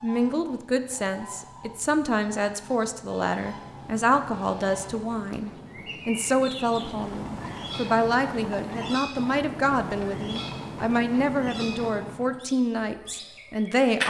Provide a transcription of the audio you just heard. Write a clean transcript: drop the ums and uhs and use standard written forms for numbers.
Mingled with good sense, it sometimes adds force to the latter, as alcohol does to wine. And so it fell upon me, for by likelihood, had not the might of God been with me, I might never have endured 14 nights, and they